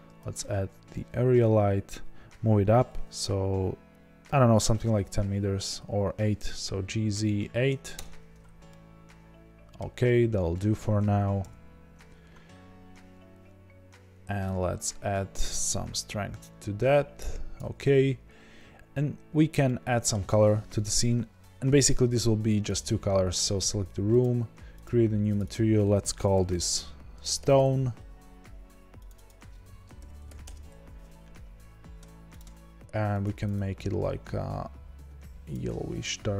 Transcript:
Let's add the area light, move it up. So I don't know, something like 10 meters or 8. So GZ 8. Okay, that'll do for now. And let's add some strength to that. Okay. And we can add some color to the scene. And basically this will be just 2 colors. So select the room, create a new material. Let's call this stone. And we can make it like a yellowish dark